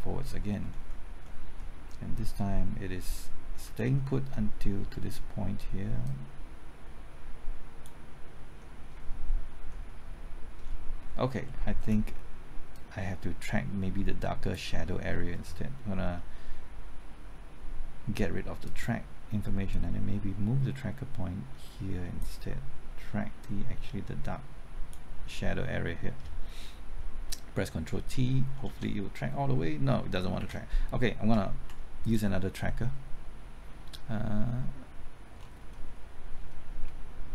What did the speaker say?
forwards again, and this time it is staying put until to this point here. Okay, I think I have to track maybe the darker shadow area instead. I'm gonna get rid of the track information and then maybe move the tracker point here instead. Track actually the dark shadow area here. Press Ctrl T, hopefully it will track all the way. No, it doesn't want to track. Okay, I'm gonna use another tracker.